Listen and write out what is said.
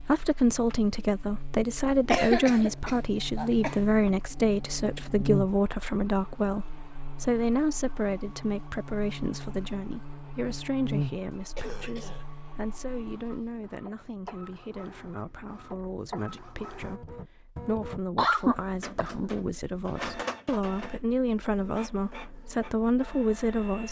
After consulting together, they decided that Ojo and his party should leave the very next day to search for the gill of water from a dark well. So they now separated to make preparations for the journey. You're a stranger here, Miss Patches, and so you don't know that nothing can be hidden from our powerful ruler's magic picture, nor from the watchful eyes of the humble Wizard of Oz. Lower, but nearly in front of Ozma, sat the wonderful Wizard of Oz,